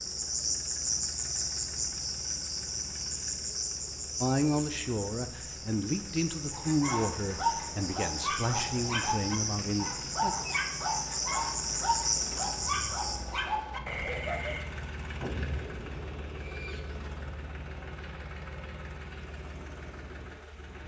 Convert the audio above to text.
lying on the shore and leaped into the cool water and began splashing and playing about in it.